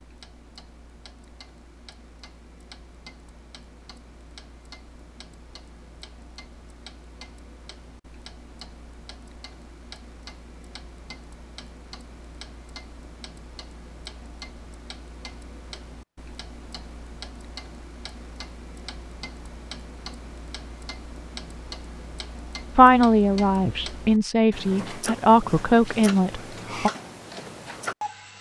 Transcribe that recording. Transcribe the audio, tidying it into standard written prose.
Finally arrived in safety at Ocracoke Inlet.